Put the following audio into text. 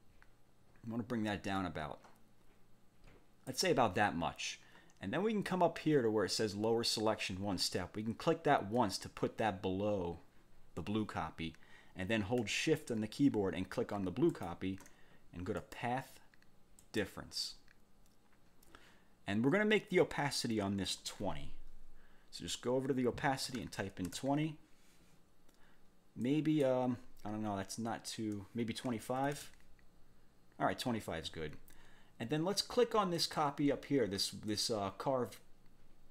I want to bring that down about, let's say about that much. And then we can come up here to where it says lower selection one step. We can click that once to put that below the blue copy, and then hold shift on the keyboard and click on the blue copy and go to path difference. And we're going to make the opacity on this 20. So just go over to the opacity and type in 20. Maybe, I don't know, that's not too, maybe 25. All right, 25 is good. And then let's click on this copy up here, this carved